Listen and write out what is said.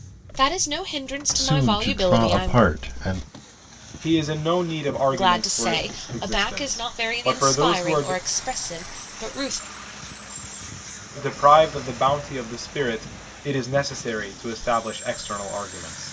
That is no hindrance to my volubility. He is in no need of argument. Glad to say, a back is not very inspiring or expressive, but Ruth, deprived of the bounty of the Spirit, it is necessary to establish external arguments.